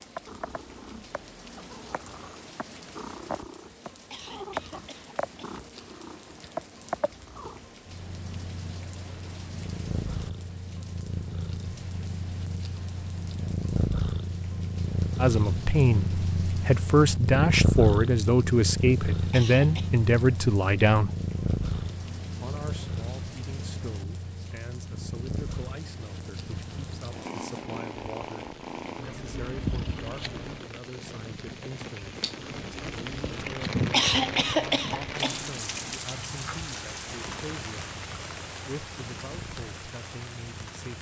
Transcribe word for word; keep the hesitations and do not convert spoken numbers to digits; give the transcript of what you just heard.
Spasm of pain, had first dashed forward as though to escape it, and then endeavored to lie down. On our small heating stove stands a cylindrical ice melter which keeps up the supply of water necessary for the darkroom and other scientific instruments. In these arrangements are often turned the absentees at the symposia, with the devout hope that they may be safely